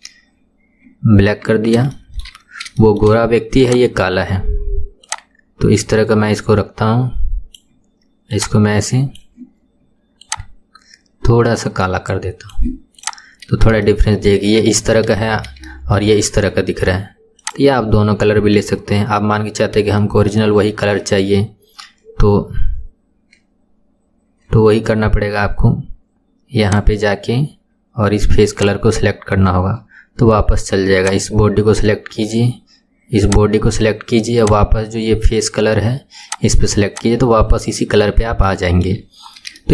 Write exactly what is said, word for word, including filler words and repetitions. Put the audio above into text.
Black कर दिया। वो गोरा व्यक्ति है, ये काला है, तो इस तरह का मैं इसको रखता हूँ। इसको मैं ऐसे थोड़ा सा काला कर देता हूँ तो थोड़ा डिफरेंस देगी। ये इस तरह का है और ये इस तरह का दिख रहा है, तो ये आप दोनों कलर भी ले सकते हैं। आप मान के चाहते हैं कि हमको ओरिजिनल वही कलर चाहिए तो तो वही करना पड़ेगा आपको। यहाँ पे जाके और इस फेस कलर को सिलेक्ट करना होगा तो वापस चल जाएगा। इस बॉडी को सिलेक्ट कीजिए, इस बॉडी को सिलेक्ट कीजिए, वापस जो ये फेस कलर है इस पर सिलेक्ट कीजिए तो वापस इसी कलर पे आप आ जाएंगे।